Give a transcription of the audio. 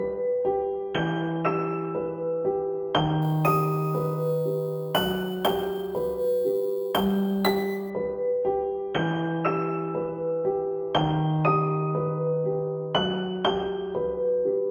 (no speech)